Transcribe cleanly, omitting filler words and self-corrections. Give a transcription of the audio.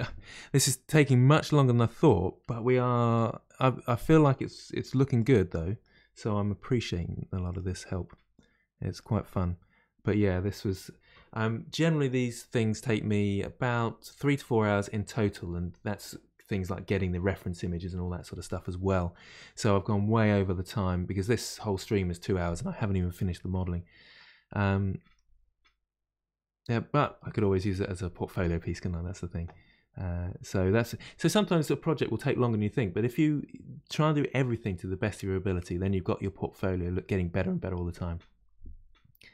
this is taking much longer than I thought, but we are. I feel like it's looking good though, so I'm appreciating a lot of this help. It's quite fun. But yeah, this was. Generally, these things take me about 3 to 4 hours in total, and that's things like getting the reference images and all that sort of stuff as well. So I've gone way over the time because this whole stream is 2 hours and I haven't even finished the modelling. Yeah, but I could always use it as a portfolio piece, couldn't I? That's the thing. So sometimes a project will take longer than you think, but if you try and do everything to the best of your ability, then you've got your portfolio getting better and better all the time.